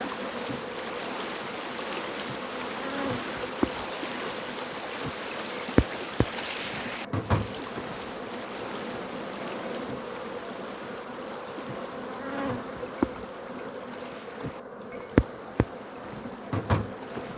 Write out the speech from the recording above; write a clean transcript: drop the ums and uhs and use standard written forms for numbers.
(no speech)